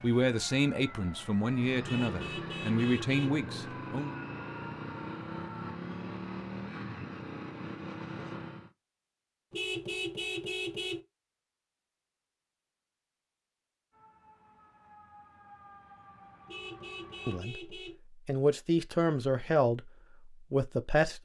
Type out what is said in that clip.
We wear the same aprons from one year to another, and we retain wigs. In which these terms are held with the past